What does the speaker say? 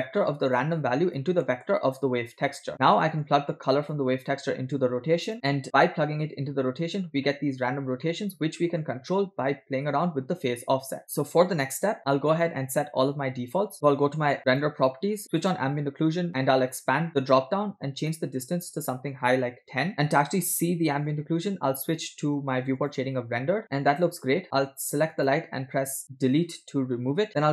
vector of the random value into the vector of the wave texture. Now I can plug the color from the wave texture into the rotation, and by plugging it into the rotation, we get these random rotations which we can control by playing around with the phase offset. So for the next step, I'll go ahead and set all of my defaults. So I'll go to my render properties, switch on ambient occlusion, and I'll expand the drop down and change the distance to something high like 10. And to actually see the ambient occlusion, I'll switch to my viewport shading of rendered, and that looks great. I'll select the light and press delete to remove it. Then I'll